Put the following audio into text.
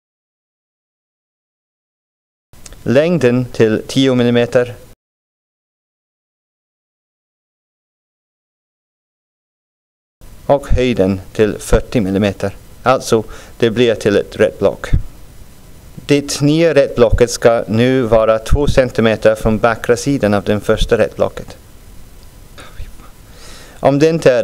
Längden till 10 mm. Och höjden till 40 mm. Alltså, det blir till ett rätt block. Det nya rättblocket ska nu vara 2 cm från bakre sidan av den första rättblocket. Om det inte är